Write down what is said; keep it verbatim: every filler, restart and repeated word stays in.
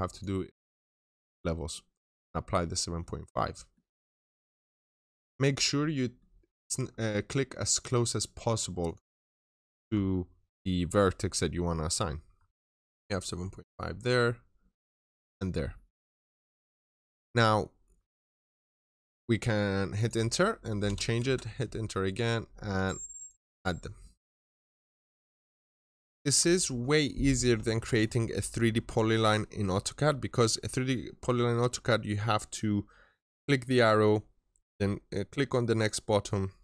have to do levels. Apply the seven point five. Make sure you uh, click as close as possible to the vertex that you want to assign. You have seven point five there and there. Now we can hit enter and then change it, hit enter again and add them. This is way easier than creating a three D polyline in AutoCAD, because a three D polyline in AutoCAD you have to click the arrow, then uh, click on the next button,